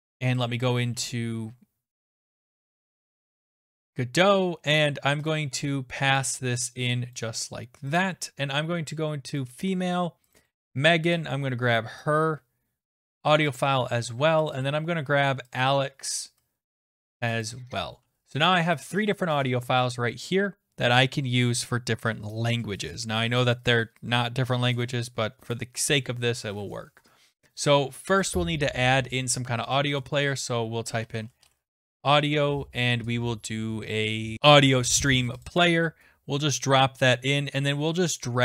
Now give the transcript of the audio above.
And let me go into Godot, and I'm going to pass this in just like that. And I'm going to go into female, Megan. I'm going to grab her audio file as well. And then I'm going to grab Alex as well. So now I have 3 different audio files right here that I can use for different languages. Now I know that they're not different languages, but for the sake of this, it will work. So first we'll need to add in some kind of audio player. So we'll type in audio and we will do a audio stream player. We'll just drop that in and then we'll just drag